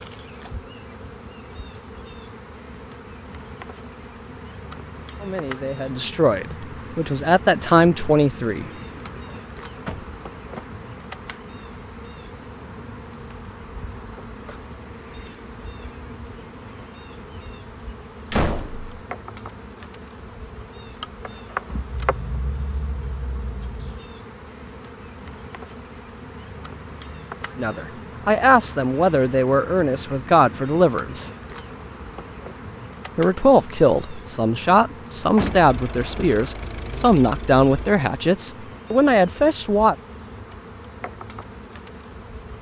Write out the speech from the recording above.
How many they had destroyed, which was at that time 23. Another. I asked them whether they were earnest with God for deliverance. There were 12 killed, some shot, some stabbed with their spears, some knocked down with their hatchets. When I had fetched water,